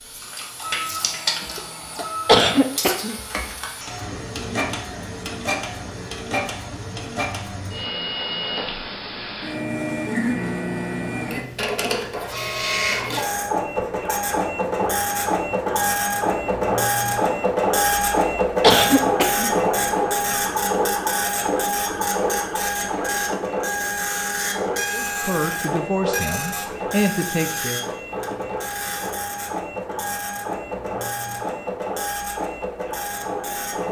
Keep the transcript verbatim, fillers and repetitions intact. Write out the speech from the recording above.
To divorce him and to take care.